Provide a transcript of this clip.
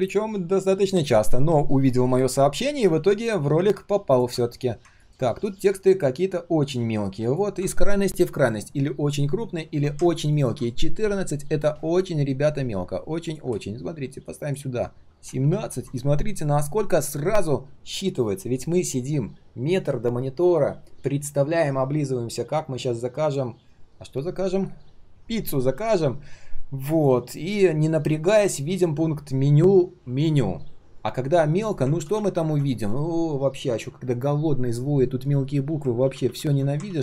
Причем достаточно часто, но увидел мое сообщение и в итоге в ролик попал все-таки. Так, тут тексты какие-то очень мелкие. Вот из крайности в крайность. Или очень крупные, или очень мелкие. 14 это очень, ребята, мелко. Очень-очень. Смотрите, поставим сюда 17. И смотрите, насколько сразу считывается. Ведь мы сидим метр до монитора. Представляем, облизываемся, как мы сейчас закажем. А что закажем? Пиццу закажем. Вот. И не напрягаясь, видим пункт меню. А когда мелко, ну что мы там увидим? О, вообще, еще когда голодный, злой, тут мелкие буквы, вообще все ненавидишь.